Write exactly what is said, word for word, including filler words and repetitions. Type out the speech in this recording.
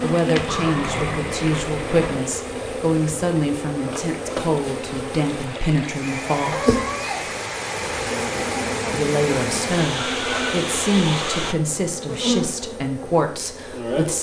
The weather changed with its usual quickness, going suddenly from intense cold to damp and penetrating fog. The layer of snow, it seemed to consist of schist and quartz, with